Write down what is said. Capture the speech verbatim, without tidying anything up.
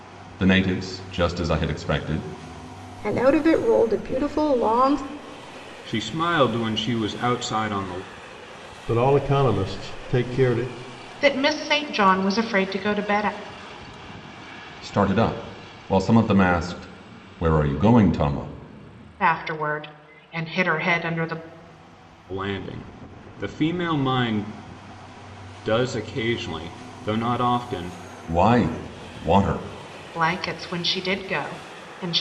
The natives, just as I had expected. And out of it rolled a beautiful, long... She smiled when she was outside on the... But all economists take care to... That Miss Saint John was afraid to go to bed at. Started up, while some of them asked, "Where are you going, Tomo?" Afterward, and hid her head under the... landing. The female mind does occasionally, though not often... Why? Water. Blankets when she did go.